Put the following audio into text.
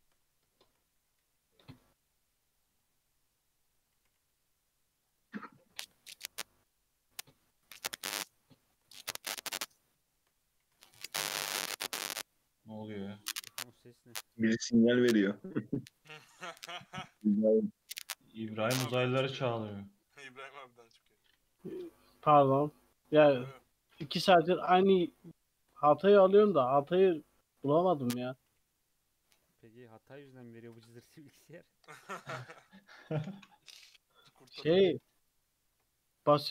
Ne oluyor ya? O ses ne? Biri sinyal veriyor. İbrahim uzaylıları çağırıyor. İbrahim abiden çıkıyor. Pardon. Ya 2 saattir aynı hatayı alıyorum da hatayı bulamadım ya. Peki hata yüzünden mi veriyor bu cızırtı bilgisayar?